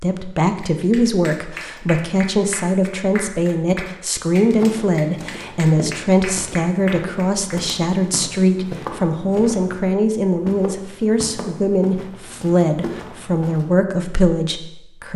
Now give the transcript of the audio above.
stepped back to view his work, but catching sight of Trent's bayonet, screamed and fled, and as Trent staggered across the shattered street, from holes and crannies in the ruins, fierce women fled from their work of pillage,